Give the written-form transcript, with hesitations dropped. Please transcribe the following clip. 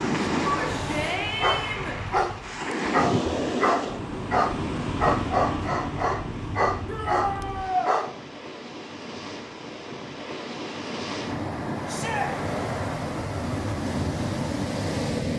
(no speech)